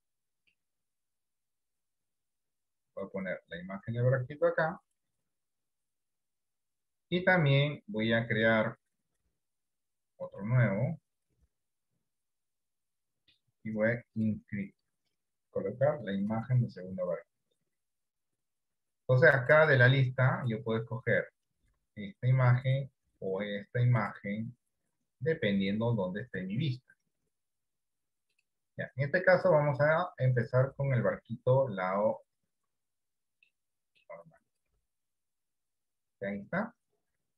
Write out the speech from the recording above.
Voy a poner la imagen del barquito acá. Y también voy a crear otro nuevo. Y voy a colocar la imagen del segundo barquito. Entonces acá de la lista yo puedo escoger esta imagen o esta imagen dependiendo dónde esté mi vista. Ya, en este caso vamos a empezar con el barquito lado normal. Ahí está.